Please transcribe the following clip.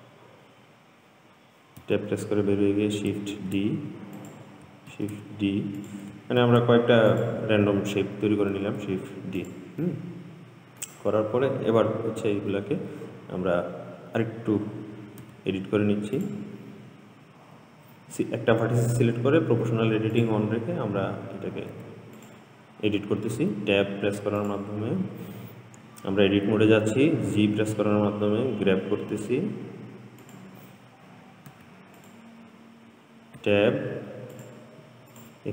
tab press করে বের হয়ে গিয়ে শিফট ডি মানে আমরা কয়েকটা র্যান্ডম শেপ তৈরি করে নিলাম শিফট ডি করার পরে এবার হচ্ছে এইগুলাকে আমরা আরেকটু এডিট করে নিচ্ছি একটা ভার্টিসিস সিলেক্ট করে প্রপোর্শনাল এডিটিং অন রেখে আমরা এটাকে এডিট করতেছি ট্যাব প্রেস করার মাধ্যমে আমরা এডিট মোডে যাচ্ছি জি প্রেস করার মাধ্যমে গ্র্যাব করতেছি ট্যাব